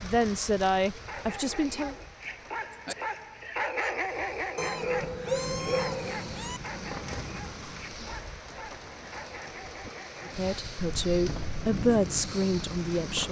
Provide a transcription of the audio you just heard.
Then said I, I've just been told... Head, her toe, a bird screamed on the edge.